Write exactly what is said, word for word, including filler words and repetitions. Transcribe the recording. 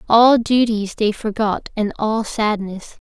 all duties they forgot and all sadness.